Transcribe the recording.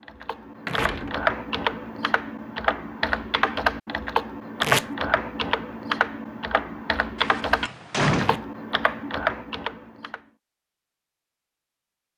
(no speech)